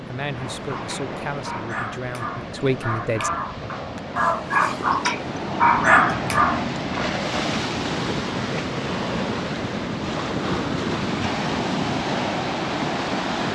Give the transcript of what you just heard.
The man who spilt the salt callously will be drowned next week in the Dead Sea.